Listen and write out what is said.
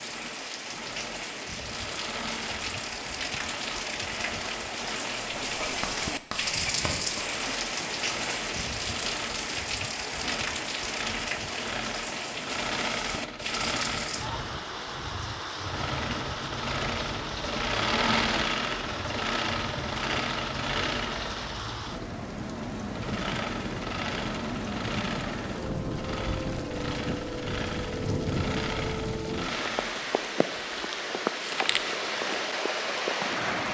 (no speech)